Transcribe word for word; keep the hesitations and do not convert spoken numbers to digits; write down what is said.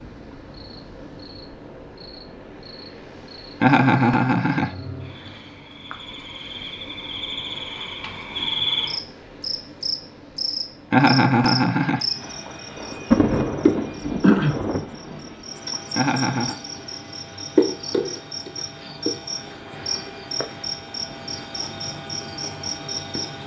Hahaha.